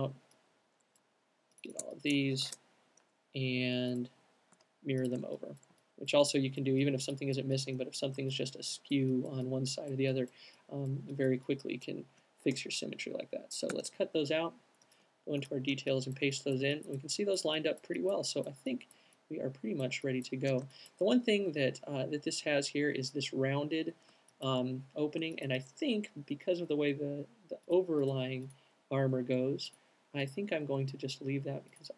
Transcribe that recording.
get all of these, and mirror them over, which also you can do even if something isn't missing, but if something's just askew on one side or the other, very quickly can fix your symmetry like that. So let's cut those out, go into our details and paste those in. We can see those lined up pretty well, so I think we are pretty much ready to go. The one thing that, that this has here is this rounded opening, and I think because of the way the overlying armor goes, I think I'm going to just leave that because